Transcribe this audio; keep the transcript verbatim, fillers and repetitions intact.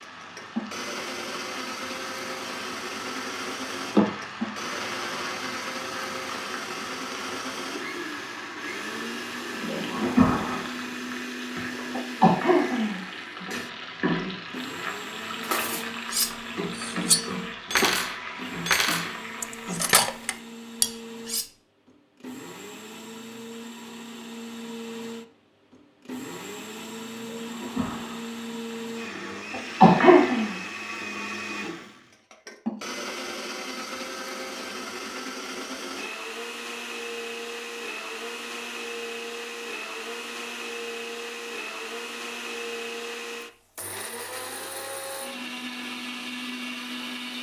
(no speech)